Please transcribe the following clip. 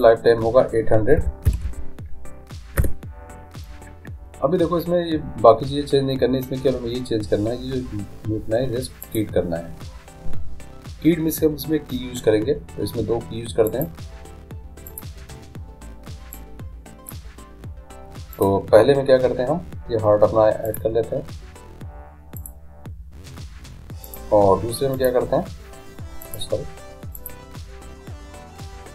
Life time होगा 800। अभी देखो इसमें ये बाकी चीज़ें चेंज नहीं करनी, इसमें केवल हमें ये चेंज करना है, ये जो म्यूटनाइज रेस्ट कीड करना है। कीड में से हम इसमें की यूज करेंगे, तो इसमें 2 की यूज करते हैं। तो पहले में क्या करते हैं, हम ये हार्ट अपना ऐड कर लेते हैं, और दूसरे में क्या करते हैं, सॉरी